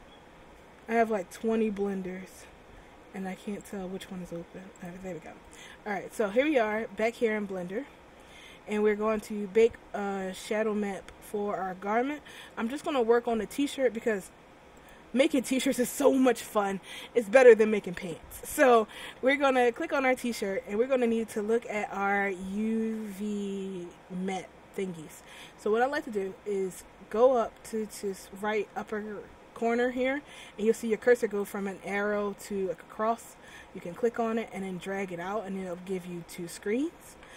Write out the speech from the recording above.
I have like 20 blenders, and I can't tell which one is open. There we go. Alright, so here we are, back here in Blender. And we're going to bake a shadow map for our garment. I'm just going to work on the t-shirt because making t-shirts is so much fun. It's better than making pants. So we're going to click on our t-shirt, and we're going to need to look at our UV matte thingies. So what I like to do is go up to this right upper corner here, and you'll see your cursor go from an arrow to a cross. You can click on it and then drag it out, and it'll give you 2 screens.